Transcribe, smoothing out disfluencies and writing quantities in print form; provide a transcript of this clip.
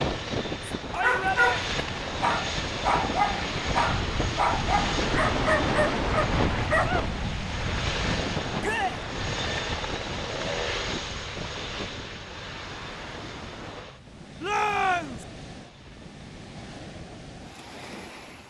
(no speech)